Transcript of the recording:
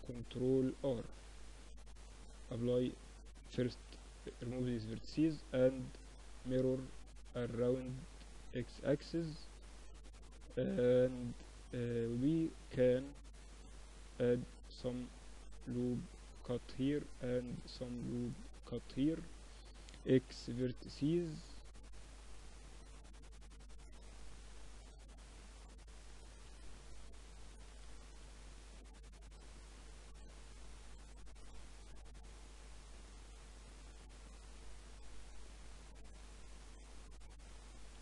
Control R, apply first, remove these vertices and mirror around x-axis, and we can add some loop cut here and some loop cut here. X vertices,